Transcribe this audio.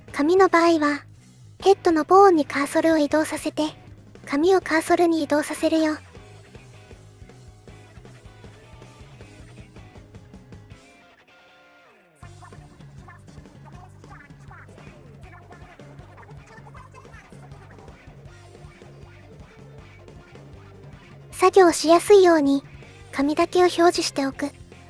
紙の場合は、ヘッドのボーンにカーソルを移動させて、紙をカーソルに移動させるよ。作業しやすいように、紙だけを表示しておく。